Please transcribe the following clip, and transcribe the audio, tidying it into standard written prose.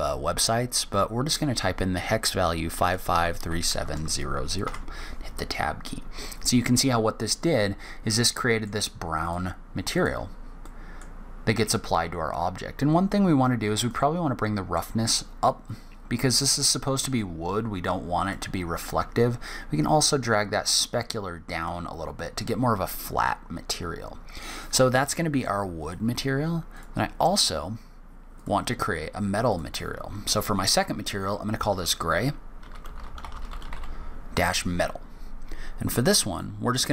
websites, but we're just going to type in the hex value 553700. Hit the tab key. So you can see how what this did is this created this brown material that gets applied to our object. And one thing we want to do is we probably want to bring the roughness up. Because this is supposed to be wood, we don't want it to be reflective. We can also drag that specular down a little bit to get more of a flat material. So that's going to be our wood material. And I also want to create a metal material. So for my second material, I'm going to call this gray dash metal. And for this one, we're just going to